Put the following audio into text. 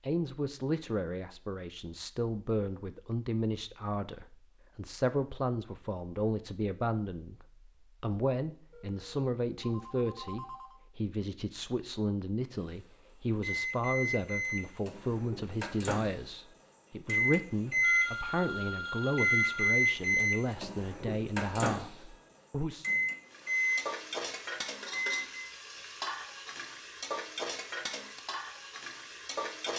Ainsworth's literary aspirations still burned with undiminished ardour, and several plans were formed only to be abandoned; and when, in the summer of 1830, he visited Switzerland and Italy, he was as far as ever from the fulfilment of his desires. It was written, apparently in a glow of inspiration, in less than a day and a half.